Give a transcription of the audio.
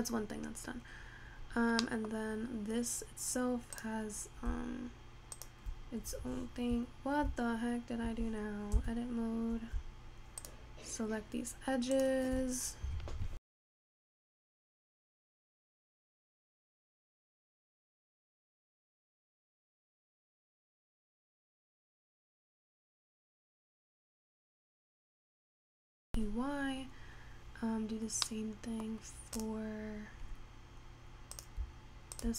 that's one thing that's done. And then this itself has its own thing. What the heck did I do now? Edit mode. Select these edges. Y. Do the same thing for this